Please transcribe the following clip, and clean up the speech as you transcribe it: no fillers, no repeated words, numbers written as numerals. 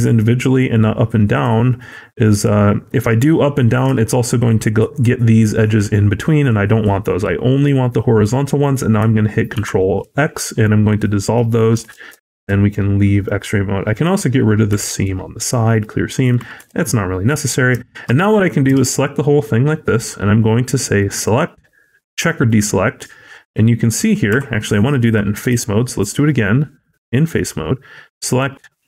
individually and not up and down is if I do up and down, it's also going to get these edges in between, and I don't want those. I only want the horizontal ones, and now I'm going to hit Control X and I'm going to dissolve those, and we can leave X-ray mode. I can also get rid of the seam on the side, clear seam. That's not really necessary. And now what I can do is select the whole thing like this, and I'm going to say select, check or deselect, and you can see here, actually I want to do that in face mode, so let's do it again in face mode. Select,